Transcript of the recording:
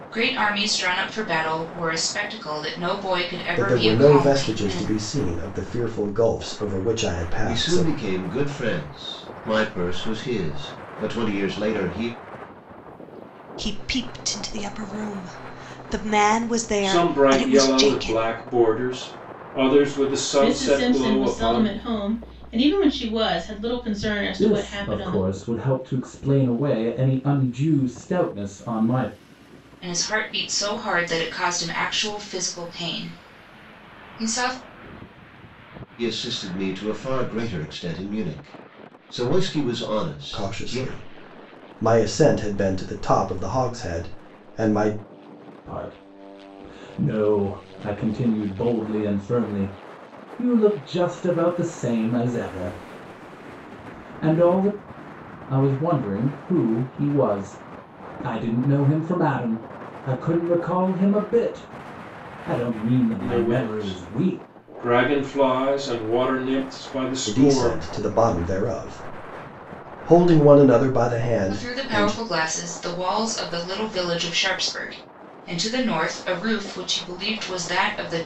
Great armies drawn up for battle were a spectacle that no boy could ever be appalled. But there were no vestiges to be seen of the fearful gulfs over which I had passed. We soon became good friends. My purse was his, but 20 years later he peeped into the upper room. The man was there. Some bright yellow with black borders, others with the sunset glow. Mrs. Simpson was seldom at home, and even when she was, had little concern as to what happened. This, of course, would help to explain away any undue stoutness on my... And his heart beat so hard that it caused him actual physical pain. He assisted me to a far greater extent in Munich. Zawoyski was honest. Cautiously. My ascent had been to the top of the hogshead, and my... part. No, I continued boldly and firmly. You look just about the same as ever. And all the... I was wondering who he was. I didn't know him from Adam. I couldn't recall him a bit. I don't mean that my memory is weak. Dragonflies and water nymphs by the score. Descent to the bottom thereof. Holding one another by the hand. Through the powerful glasses, the walls of the little village of Sharpsburg, and to the north, a roof which he believed was that of the